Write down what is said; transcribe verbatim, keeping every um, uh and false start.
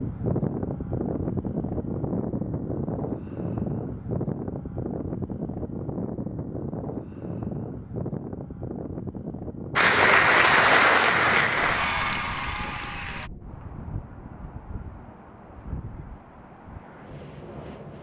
(no speech)